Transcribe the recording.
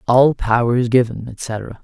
all power is given, etc.